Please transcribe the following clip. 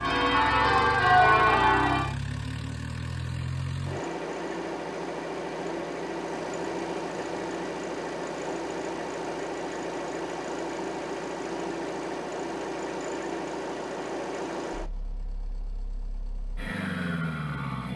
(no speech)